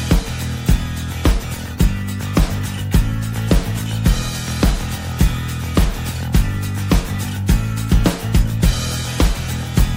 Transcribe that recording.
(no speech)